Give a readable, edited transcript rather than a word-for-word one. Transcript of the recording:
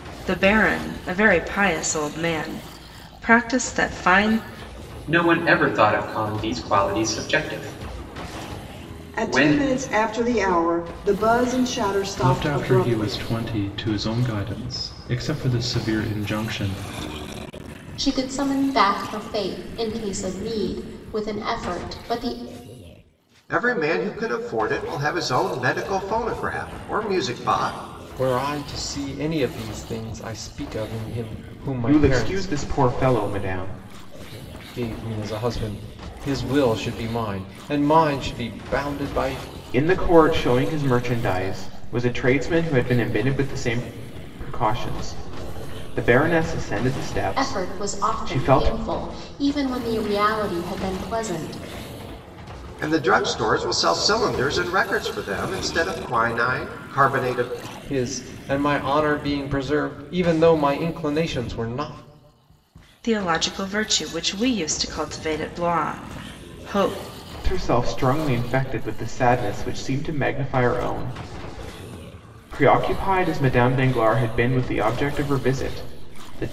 The Baron, a very pious old man, practiced that fine... No one ever thought of calling these qualities subjective. At 10 minutes after the hour, the buzz and chatter stopped abruptly. After he was 20 to his own guidance, except for the severe injunction. She could summon back her faith in case of need, with an effort, but Every man who can afford it will have his own medical phonograph, or music box. Were I to see any of these things I speak of in him whom my parents... You'll excuse this poor fellow, madame. Gave me as a husband. His will should be mine, and mine should be bounded by... In the court showing his merchandise was a tradesman who had been admitted with the same precautions. The Baroness ascended the steps. Effort was often painful, even when the reality had been pleasant. And the drugstores will sell cylinders and records for them instead of quinine, carbonate of... His, and my honor being preserved, even though my inclinations were not. Theological virtue which we used to cultivate at Blois. Hope. Herself strongly infected with the sadness which seemed to magnify her own. Preoccupied as Madame Danglars had been with the object of her visit, the